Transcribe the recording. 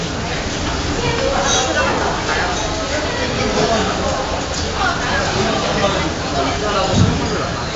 (no speech)